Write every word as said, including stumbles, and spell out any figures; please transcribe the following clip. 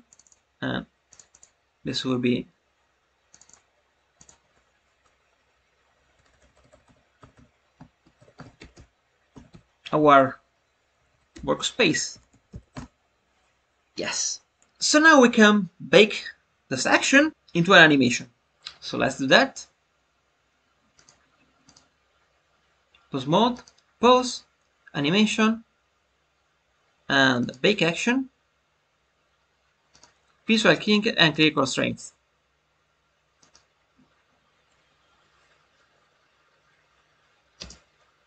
and this will be our workspace. Yes. So now we can bake this action into an animation. So let's do that. Pose mode, pose, animation, and bake action. Visual keying and clear constraints.